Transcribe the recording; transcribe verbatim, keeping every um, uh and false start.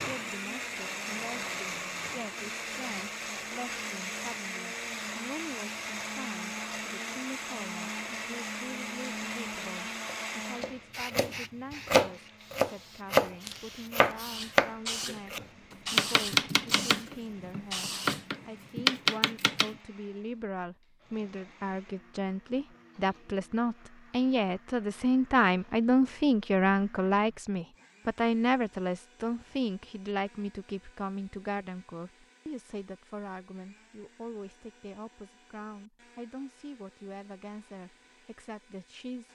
Get the master investing. Get its strength, resting suddenly. And when he was confined to the chimney corner, he was vividly irritable. "I thought it's father good night to us," said Catherine, putting her arms round his neck. "Because he couldn't hinder her." "I think one ought to be liberal," Mildred argued gently. "Doubtless not. And yet, at the same time, I don't think your uncle likes me. But I nevertheless don't think he'd like me to keep coming to Gardencourt." "You say that for argument. You always take the opposite ground. I don't see what you have against her, except that she's